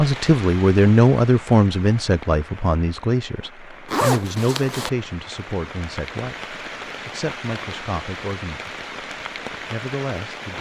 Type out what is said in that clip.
Positively, were there no other forms of insect life upon these glaciers, and there was no vegetation to support insect life, except microscopic organisms. Nevertheless,